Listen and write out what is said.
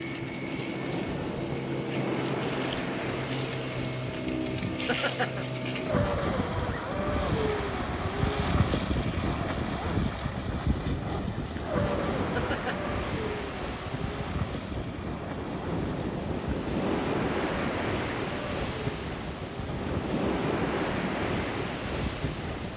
(no speech)